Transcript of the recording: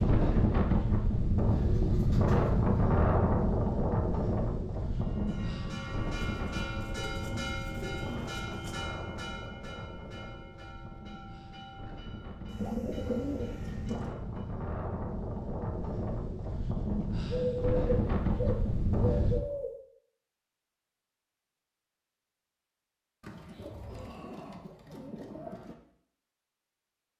(no speech)